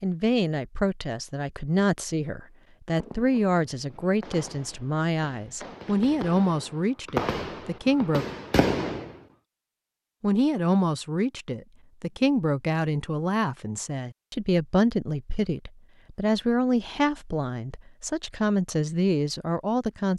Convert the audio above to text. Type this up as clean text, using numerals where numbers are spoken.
In vain I protest that I could not see her, that 3 yards is a great distance to my eyes. When he had almost reached it, the king broke out into a laugh and said, "I should be abundantly pitied, but as we are only half blind, such comments as these are all the consequence